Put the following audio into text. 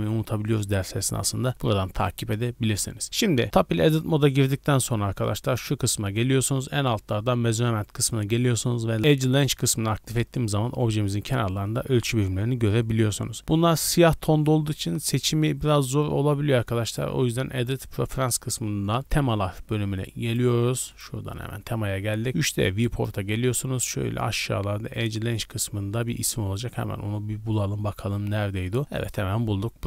unutabiliyoruz ders esnasında. Buradan takip edebilirsiniz. Şimdi Tuple Edit moda girdikten sonra arkadaşlar şu kısma geliyorsunuz. En altlardan Measurement kısmına geliyorsunuz ve Edge Length kısmını aktif ettiğim zaman objemizin kenarlarında ölçü birimlerini görebiliyorsunuz. Bunlar siyah tonda olduğu için seçimi biraz zor olabiliyor arkadaşlar. O yüzden Edit Preference kısmından temalar bölümüne geliyoruz. Şuradan hemen temaya geldik. 3D Viewport'a geliyorsunuz. Şöyle aşağılarda Edge Length kısmında bir isim olacak. Hemen onu bir bulalım bakalım neredeydi o. Evet, hemen bulduk.